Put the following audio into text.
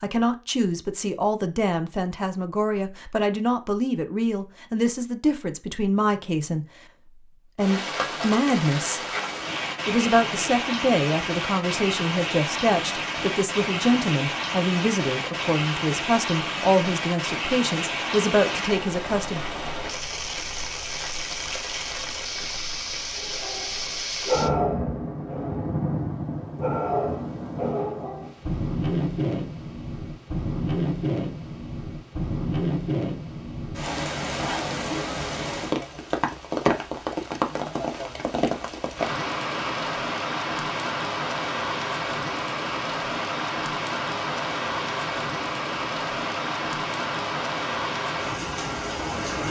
I cannot choose but see all the damned phantasmagoria, but I do not believe it real, and this is the difference between my case and madness. It was about the second day after the conversation we have just sketched that this little gentleman, having visited, according to his custom, all his domestic patients, was about to take his accustomed...